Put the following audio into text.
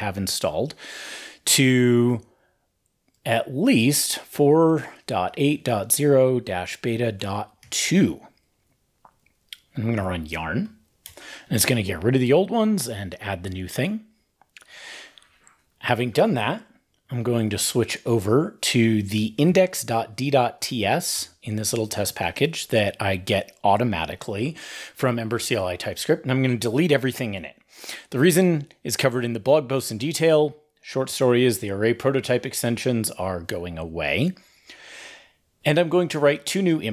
have installed to at least 4.8.0-beta.2. I'm going to run yarn, and it's going to get rid of the old ones and add the new thing. Having done that, I'm going to switch over to the index.d.ts in this little test package that I get automatically from Ember CLI TypeScript, and I'm going to delete everything in it. The reason is covered in the blog post in detail. Short story is the array prototype extensions are going away. And I'm going to write 2 new